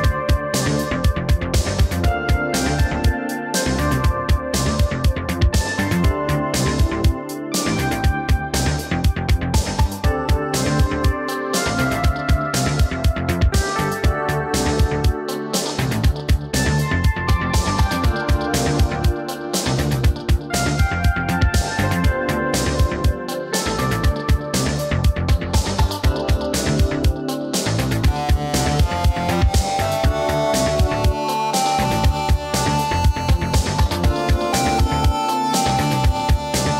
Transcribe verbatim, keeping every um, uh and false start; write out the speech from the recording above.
(no speech)